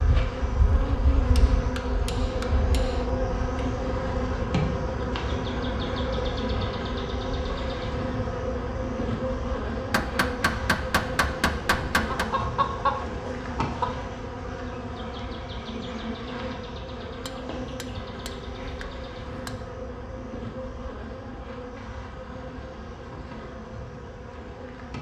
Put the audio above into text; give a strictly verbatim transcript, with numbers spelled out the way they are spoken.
(no speech)